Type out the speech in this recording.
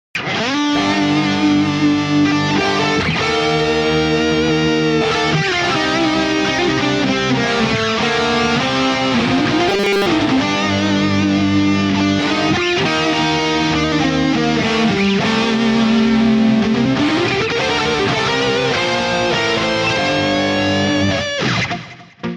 (no speech)